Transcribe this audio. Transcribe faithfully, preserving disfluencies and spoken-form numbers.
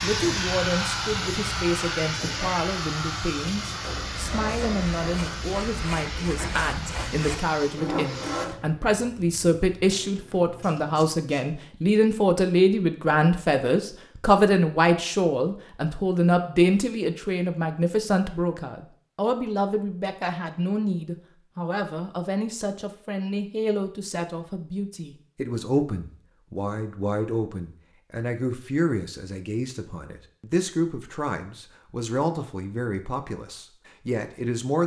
The two wardens stood with his face against the parlor window panes, smiling and nodding with all his might to his aunt in the carriage within. And presently Sir Pitt issued forth from the house again, leading forth a lady with grand feathers, covered in a white shawl, and holding up daintily a train of magnificent brocade. Our beloved Rebecca had no need, however, of any such a friendly halo to set off her beauty. It was open, wide, wide open, and I grew furious as I gazed upon it. This group of tribes was relatively very populous, yet it is more